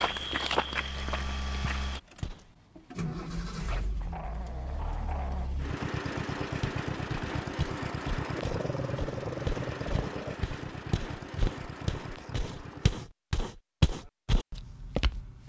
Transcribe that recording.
(no speech)